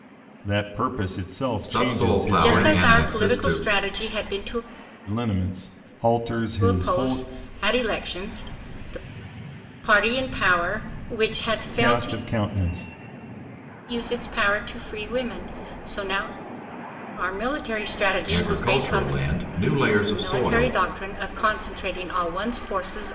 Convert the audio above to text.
That purpose itself changes his just as our political strategy had been to lineaments, alters his oppose at elections, the party in power, which had failed to use its power to free women. So now our military strategy was based on the military doctrine of concentrating all one's forces